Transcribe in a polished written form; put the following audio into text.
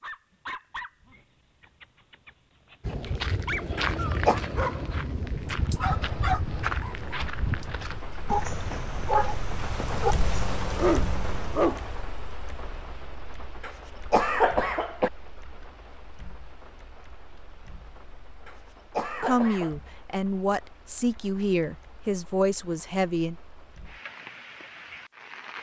Come you, and what seek you here? His voice was heavy and